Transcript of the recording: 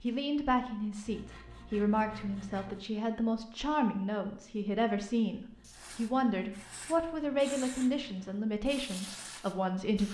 He leaned back in his seat. He remarked to himself that she had the most charming nose he had ever seen. He wondered what were the regular conditions and limitations of one's intercourse